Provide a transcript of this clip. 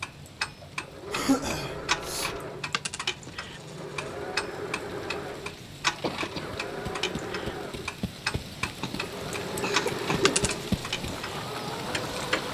(no speech)